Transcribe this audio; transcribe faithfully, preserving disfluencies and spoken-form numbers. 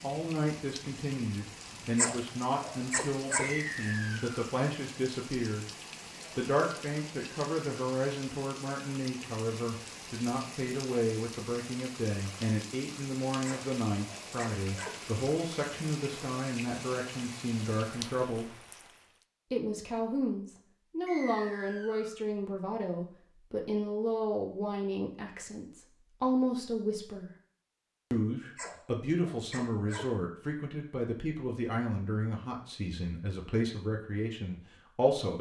all night this continued, and it was not until day came that the flashes disappeared. The dark bank that covered the horizon toward Martinique, however, did not fade away with the breaking of day, and at eight in the morning of the ninth, Friday, the whole section of the sky in that direction seemed dark and troubled. It was Calhoun's, no longer in roistering bravado, but in low, whining accents, almost a whisper. Rouge, a beautiful summer resort frequented by the people of the island during the hot season as a place of recreation, also